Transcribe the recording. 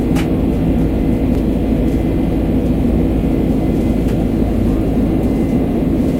(no speech)